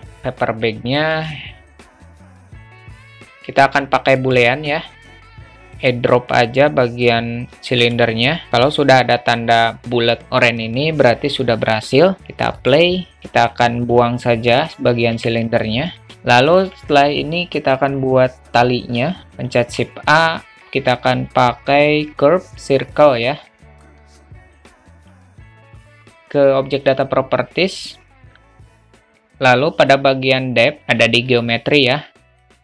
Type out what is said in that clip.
paper bag-nya kita akan pakai boolean ya. Add drop aja bagian silindernya. Kalau sudah ada tanda bulat oranye ini berarti sudah berhasil. Kita apply, kita akan buang saja bagian silindernya. Lalu setelah ini kita akan buat talinya. Pencet Shift A, kita akan pakai curve circle ya. Ke objek data properties. Lalu pada bagian depth ada di geometry ya.